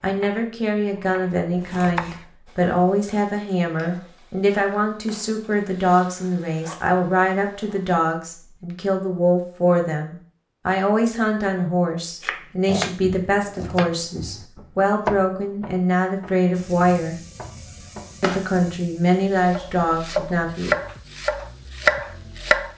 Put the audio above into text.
I never carry a gun of any kind, but always have a hammer, and if I want to succor the dogs in the race, I will ride up to the dogs and kill the wolf for them. I always hunt on horse, and they should be the best of horses, well broken and not afraid of wire. In the country, many large dogs would not be